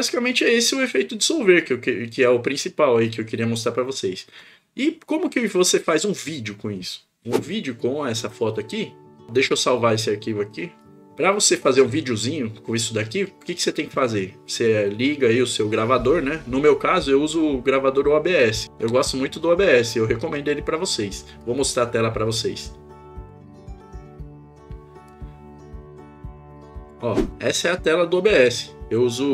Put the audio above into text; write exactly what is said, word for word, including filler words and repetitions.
Basicamente é esse o efeito dissolver, que, eu, que é o principal aí que eu queria mostrar para vocês. E como que você faz um vídeo com isso? Um vídeo com essa foto aqui, deixa eu salvar esse arquivo aqui. Para você fazer um videozinho com isso daqui, o que, que você tem que fazer? Você liga aí o seu gravador, né? No meu caso, eu uso o gravador O B S. Eu gosto muito do O B S, eu recomendo ele para vocês. Vou mostrar a tela para vocês. Ó, essa é a tela do O B S. Eu uso